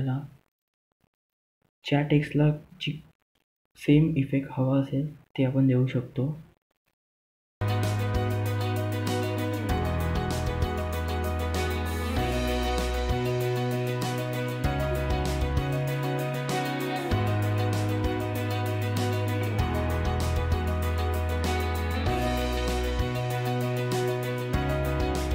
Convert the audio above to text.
ज्या टेक्स्टला जी same effect हवा असेल ते आपण देऊ शकतो.